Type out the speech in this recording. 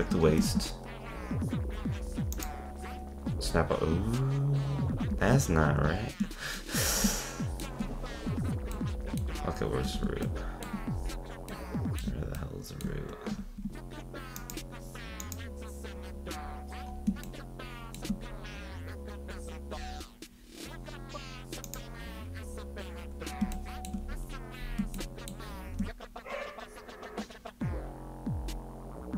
the waist. Snap a ooh, that's not right. Okay, where's the root? Where the hell is the root?